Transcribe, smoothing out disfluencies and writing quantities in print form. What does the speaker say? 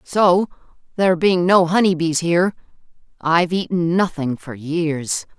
So, there being no honeybees here, I've eaten nothing for years.